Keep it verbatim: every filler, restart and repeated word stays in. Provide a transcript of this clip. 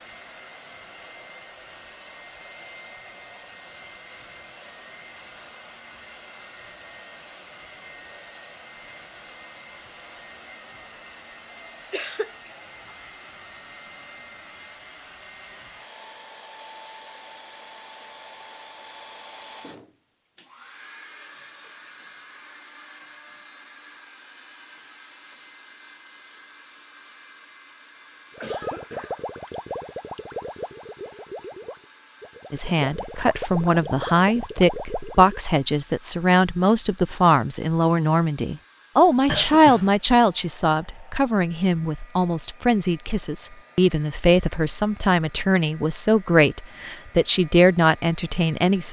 His hand, cut from one of the high, thick box hedges that surround most of the farms in Lower Normandy. "Oh, my child, my child!" she sobbed, covering him with almost frenzied kisses. Even the faith of her sometime attorney was so great that she dared not entertain any